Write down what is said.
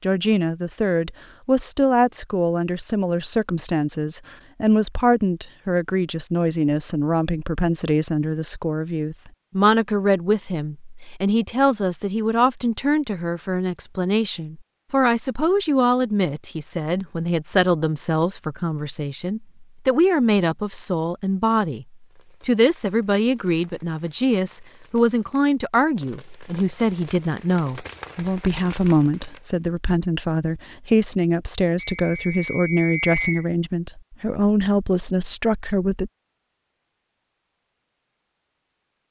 Georgina, the third, was still at school under similar circumstances, and was pardoned her egregious noisiness and romping propensities under the score of youth. Monica read with him, and he tells us that he would often turn to her for an explanation. "For I suppose you all admit," he said, when they had settled themselves for conversation, "that we are made up of soul and body." To this everybody agreed but Navigius, who was inclined to argue, and who said he did not know. "It won't be half a moment," said the repentant father, hastening upstairs to go through his ordinary dressing arrangement. Her own helplessness struck her with